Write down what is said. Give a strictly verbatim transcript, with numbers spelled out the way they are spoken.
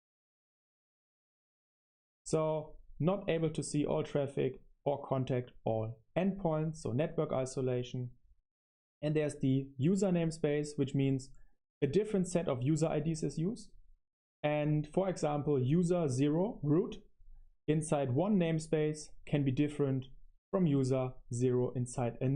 So not able to see all traffic or contact all endpoints, so network isolation. And there's the user namespace, which means a different set of user I Ds is used. And for example, user zero root inside one namespace can be different from user zero inside another.